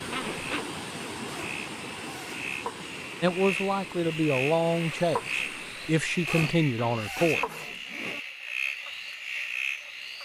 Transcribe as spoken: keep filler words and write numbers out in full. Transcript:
It was likely to be a long chase if she continued on her course.